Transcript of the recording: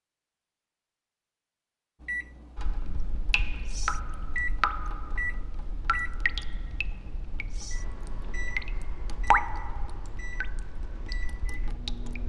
(no speech)